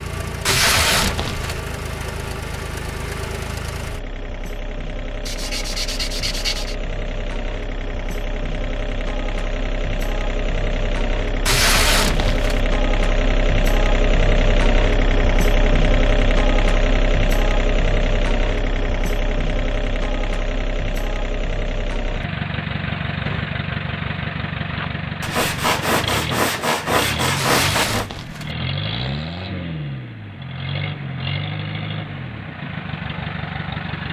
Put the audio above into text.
(no speech)